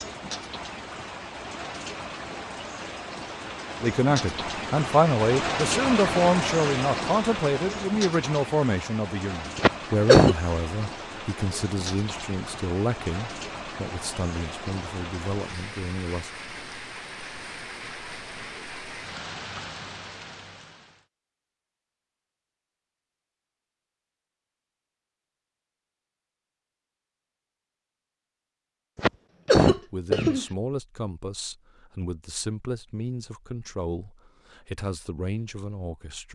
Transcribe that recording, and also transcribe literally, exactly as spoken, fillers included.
They connected, and finally assumed a form surely not contemplated in the original formation of the unit. Wherein, however, he considers the instrument still lacking, notwithstanding its wonderful development during the last within the smallest compass and with the simplest means of control, it has the range of an orchestra.